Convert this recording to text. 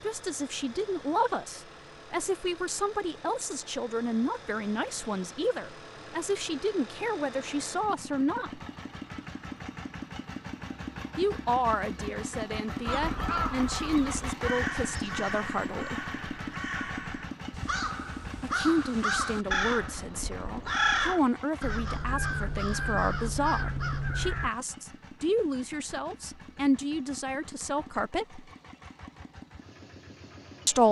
Just as if she didn't love us. As if we were somebody else's children and not very nice ones either. As if she didn't care whether she saw us or not. You are a dear, said Anthea, and she and Mrs. Biddle kissed each other heartily. I can't understand a word, said Cyril. How on earth are we to ask for things for our bazaar? She asks, do you lose yourselves? And do you desire to sell carpet?